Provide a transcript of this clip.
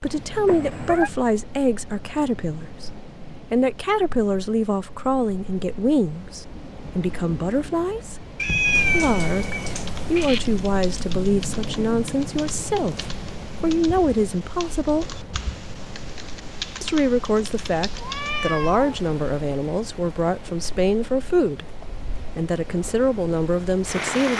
but to tell me that butterflies' eggs are caterpillars, and that caterpillars leave off crawling and get wings, and become butterflies? Lark, you are too wise to believe such nonsense yourself, for you know it is impossible. History records the fact that a large number of animals were brought from Spain for food, and that a considerable number of them succeeded